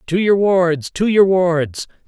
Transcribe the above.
To your wards! To your wards!